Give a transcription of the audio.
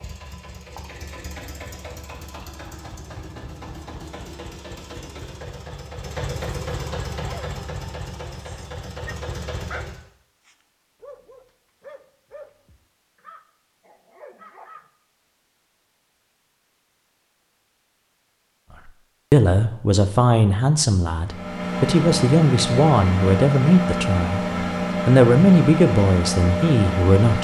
Villa was a fine, handsome lad, but he was the youngest one who had ever made the trial, and there were many bigger boys than he who were not